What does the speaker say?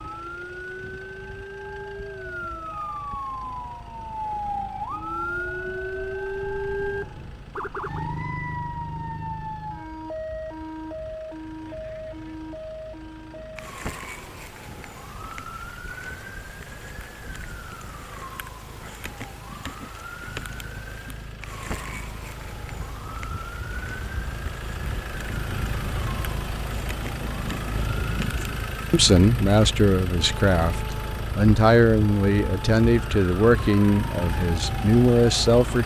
Simpson, master of his craft, untiringly attentive to the working of his numerous self-repeating